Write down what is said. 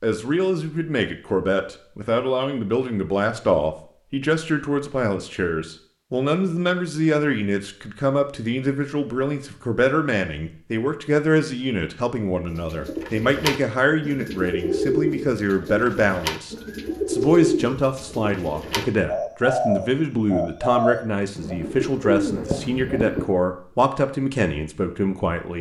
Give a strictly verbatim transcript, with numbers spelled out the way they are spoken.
As real as you could make it, Corbett. Without allowing the building to blast off, he gestured towards the pilot's chairs. While none of the members of the other units could come up to the individual brilliance of Corbett or Manning, they worked together as a unit, helping one another. They might make a higher unit rating simply because they were better balanced. As the boys jumped off the slidewalk, a cadet, dressed in the vivid blue that Tom recognized as the official dress of the Senior Cadet Corps, walked up to McKenny and spoke to him quietly.